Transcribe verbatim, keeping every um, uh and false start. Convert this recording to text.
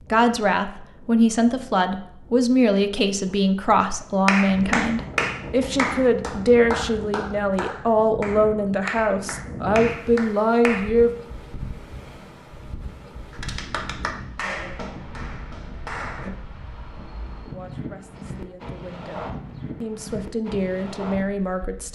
God's wrath, when he sent the flood, was merely a case of being cross along mankind. If she could, dare she leave Nellie all alone in the house? I've been lying here. Watched restlessly at the window. Came swift and dear into Mary Margaret's